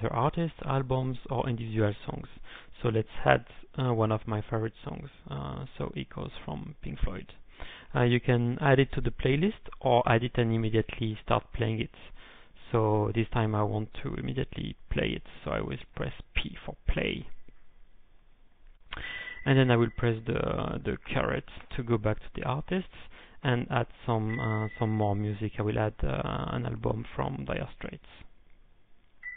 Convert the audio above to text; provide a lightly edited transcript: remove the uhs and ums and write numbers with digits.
Either artists, albums, or individual songs. So let's add one of my favorite songs, so Echoes from Pink Floyd. You can add it to the playlist or add it and immediately start playing it. So this time I want to immediately play it, so I will press P for play. And then I will press the caret to go back to the artists and add some more music. I will add an album from Dire Straits.